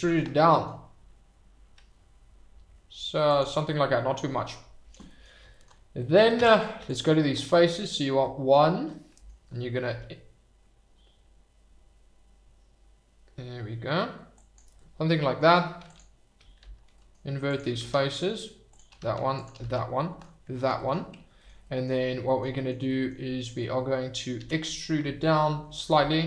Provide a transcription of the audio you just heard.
shoot it down. So something like that, not too much. Then let's go to these faces. So you want 1, and you're gonna, there we go, something like that. Invert these faces, that one, that one, that one. And then what we're gonna do is we are going to extrude it down slightly.